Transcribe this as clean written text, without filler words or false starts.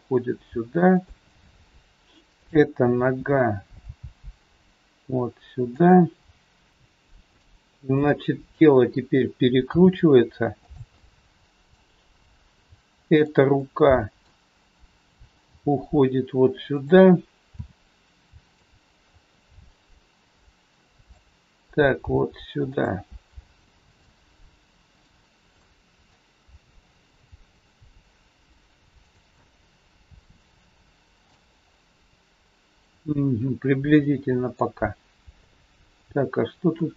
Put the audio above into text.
входит сюда. Эта нога вот сюда. Значит, тело теперь перекручивается. Эта рука уходит вот сюда. Так, вот сюда. Приблизительно пока. Так, а что тут